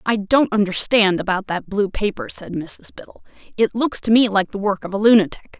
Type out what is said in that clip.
"I don't understand about that blue paper," said Mrs. Biddle. "It looks to me like the work of a lunatic."